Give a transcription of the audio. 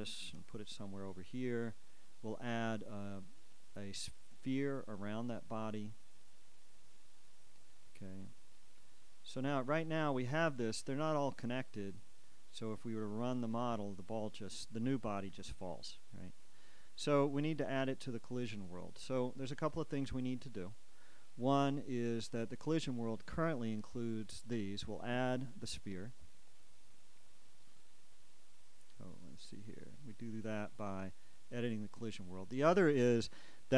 this and put it somewhere over here. We'll add a sphere around that body. Okay. So now, right now we have this. They're not all connected. So if we were to run the model, the new body just falls, right? So we need to add it to the collision world. So there's a couple of things we need to do. One is that the collision world currently includes these. We'll add the sphere. So let's see here. We do that by editing the collision world. The other is